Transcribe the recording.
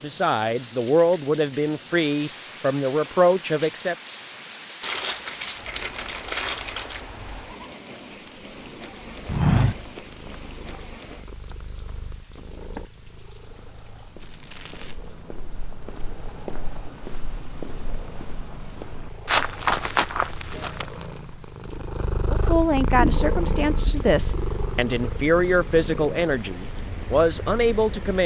Besides, the world would have been free from the reproach of accepting. What fool ain't got a circumstance to this? And inferior physical energy was unable to command